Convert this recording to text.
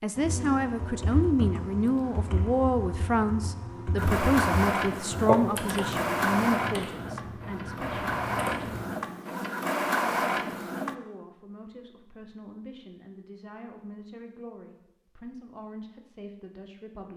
As this, however, could only mean a renewal of the war with France, the proposal met with strong opposition in many quarters, and especially the war for motives of personal ambition and the desire of military glory. Prince of Orange had saved the Dutch Republic.